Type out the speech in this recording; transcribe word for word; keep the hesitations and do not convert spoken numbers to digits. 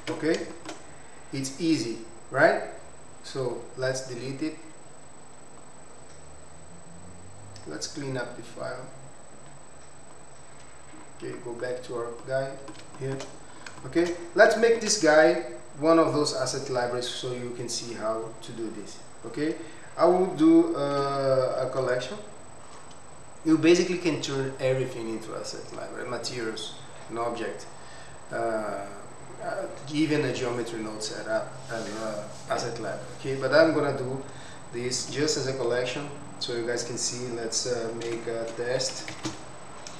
Okay, it's easy, right? So let's delete it. Let's clean up the file. Okay, go back to our guy here. Okay, let's make this guy one of those asset libraries so you can see how to do this. Okay, I will do uh, a collection. You basically can turn everything into asset library, materials, an object, uh, uh, even a geometry node setup as an asset library. Okay, but I'm gonna do this just as a collection so you guys can see. Let's uh, make a test.